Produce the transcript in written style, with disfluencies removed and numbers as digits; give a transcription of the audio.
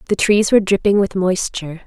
The trees were dripping with moisture,